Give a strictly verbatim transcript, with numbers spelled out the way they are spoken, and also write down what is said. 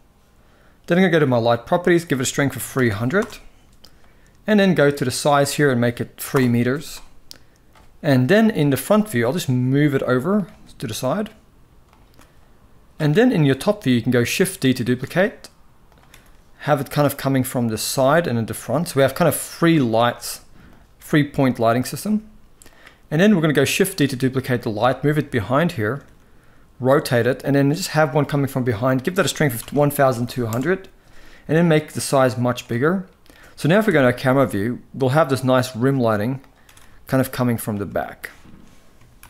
Then I'm going to go to my light properties, give it a strength of three hundred, and then go to the size here and make it three meters. And then in the front view, I'll just move it over to the side. And then in your top view, you can go Shift D to duplicate, have it kind of coming from the side and in the front. So we have kind of three lights, three point lighting system. And then we're going to go Shift D to duplicate the light, move it behind here, rotate it, and then just have one coming from behind, give that a strength of one thousand two hundred, and then make the size much bigger. So now if we go to our camera view, we'll have this nice rim lighting kind of coming from the back.